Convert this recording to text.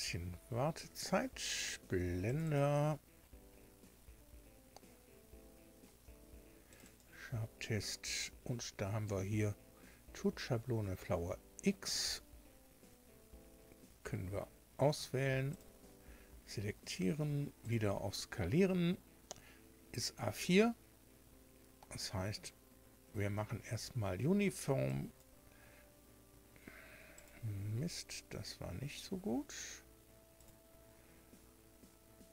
Bisschen Wartezeit. Blender. Sharp-Test. Und da haben wir hier Tut-Schablone Flower X. Können wir auswählen. Selektieren. Wieder auf Skalieren. Ist A4. Das heißt, wir machen erstmal Uniform. Mist, das war nicht so gut.